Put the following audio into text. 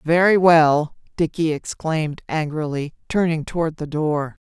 "Very well," Dickie exclaimed angrily, turning toward the door.